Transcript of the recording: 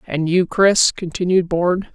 And you, Chris?" continued Bourne.